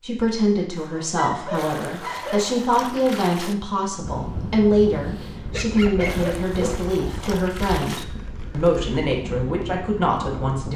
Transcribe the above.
She pretended to herself, however, that she thought the event impossible, and later she communicated her disbelief to her friend. Emotion, the nature of which I could not at once